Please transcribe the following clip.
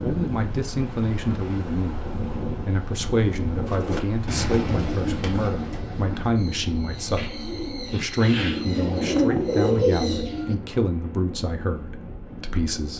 only my disinclination to leave me, and a persuasion that if I began to slake my thirst for murder, my time machine might suffer, restraining me from going straight down the gallery and killing the brutes I heard to pieces.